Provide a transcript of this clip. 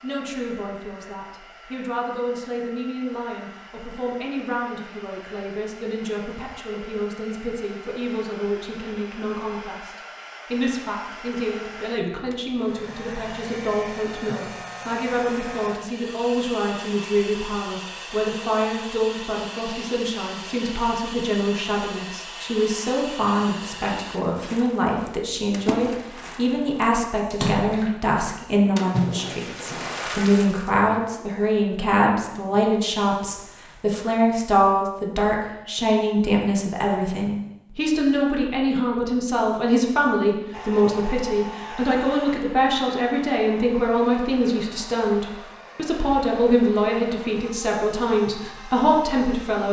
No true boy feels that. He would rather go and slay the Nemean lion or perform any round of heroic labours than endure perpetual appeals to his pity for evils over which he can make no conquest. In this fact, indeed, there lay the clenching motive to the purchase of Dorlcote Mill. Maggie ran on before to see that all was right in the dreary parlour, where the fire, dulled by the frosty sunshine, seemed part of the general shabbiness. She was so fond of the spectacle of human life that she enjoyed even the aspect of gathering dusk in the London streets. The moving crowds, the hurrying cabs, the lighted shops, the flaring stalls, the dark, shining dampness of everything. He's done nobody any harm but himself and his family, the more's the pity, and I go and look at the bare shelves every day and think where all my things used to stand. There's the poor devil whom the lawyer had defeated several times, a hot-tempered fellow